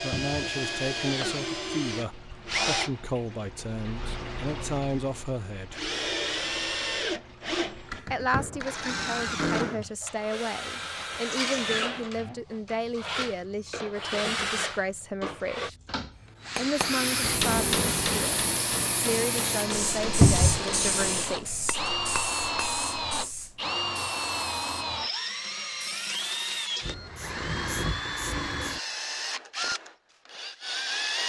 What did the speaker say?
That night she was taken with a sort of fever, hot and cold by turns, and at times off her head. At last he was compelled to pay her to stay away, and even then he lived in daily fear lest she return to disgrace him afresh. In this moment of sadness and fear, Mary had shown them save the day for the shivering feast.